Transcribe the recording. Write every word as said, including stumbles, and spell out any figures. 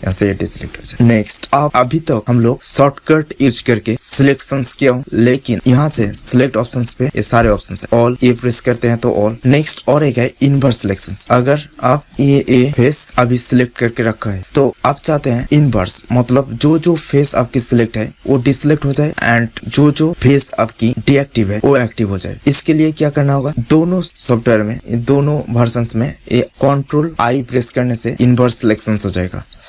यहाँ से edit select हो जाए। नेक्स्ट, अब अभी तक हम लोग शॉर्टकट यूज करके सिलेक्शंस किया हूँ, लेकिन यहाँ से सिलेक्ट ऑप्शंस पे ये सारे ऑप्शंस है, ऑल ये प्रेस करते हैं तो ऑल। नेक्स्ट और एक है इनवर्स सिलेक्शंस। अगर आप ये ए फेस अभी सिलेक्ट करके रखा है तो आप चाहते हैं इनवर्स, मतलब जो जो फेस आपकी सिलेक्ट है वो डिसलेक्ट हो जाए एंड जो जो फेस आपकी डीएक्टिव है वो एक्टिव हो जाए। इसके लिए क्या करना होगा, दोनों सॉफ्टवेयर में दोनों वर्जन में कंट्रोल आई प्रेस करने से इनवर्स सिलेक्शंस हो जाएगा।